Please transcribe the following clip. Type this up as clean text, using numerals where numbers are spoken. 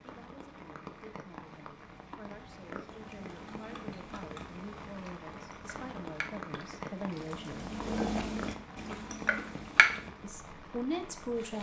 Bu net proje